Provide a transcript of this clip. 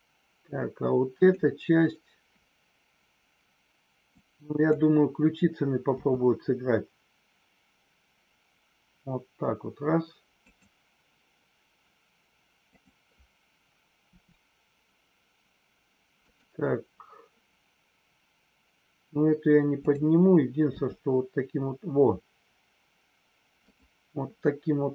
Так, а вот эта часть, ну, я думаю, ключицами попробовать сыграть. Вот так вот, раз. Так. Ну, эту я не подниму. Единственное, что вот таким вот, вот таким вот